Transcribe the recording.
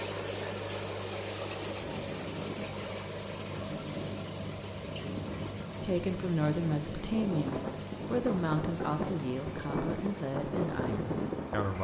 taken from northern Mesopotamia, where the mountains also yield copper and lead and iron.